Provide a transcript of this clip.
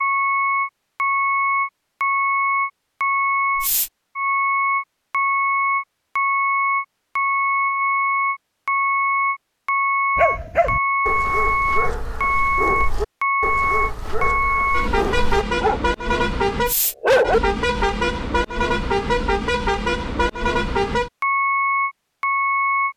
(no speech)